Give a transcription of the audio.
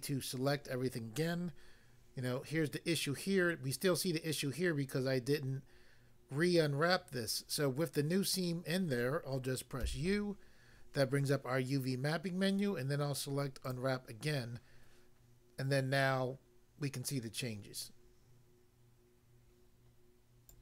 to select everything again. You know, here's the issue here. We still see the issue here because I didn't re-unwrap this. So with the new seam in there, I'll just press U. That brings up our UV mapping menu, and then I'll select unwrap again. And then now we can see the changes.